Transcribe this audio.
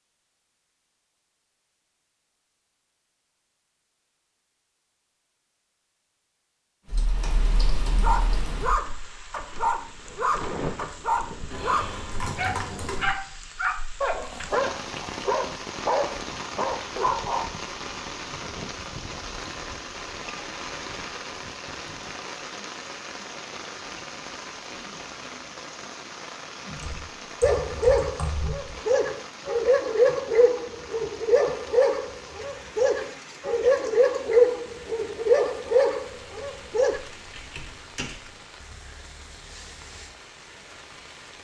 (no speech)